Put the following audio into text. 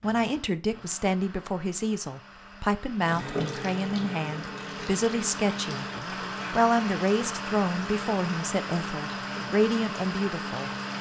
When I entered, Dick was standing before his easel, pipe in mouth and crayon in hand, busily sketching, while on the raised throne before him sat Ethel, radiant and beautiful,